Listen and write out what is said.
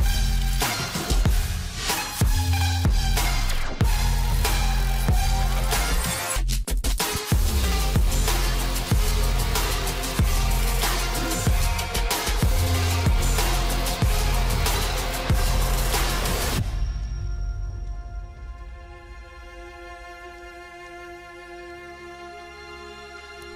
(no speech)